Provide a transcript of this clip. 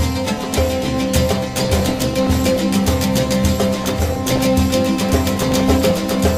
(no speech)